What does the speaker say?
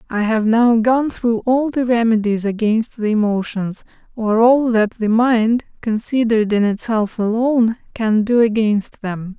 I have now gone through all the remedies against the emotions, or all that the mind, considered in itself alone, can do against them.